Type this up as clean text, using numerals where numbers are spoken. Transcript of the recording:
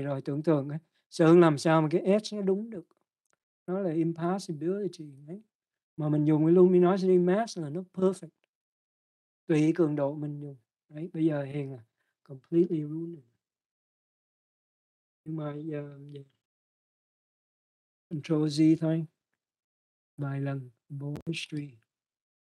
Rồi tưởng tượng sự làm sao mà cái edge nó đúng được. Nó là impossibility đấy. Mà mình dùng cái luminosity mask là nó perfect. Tùy cường độ mình dùng. Đấy, bây giờ Hiền là completely ruined. Nhưng mà giờ Control Z thôi. Vài lần. Bold history.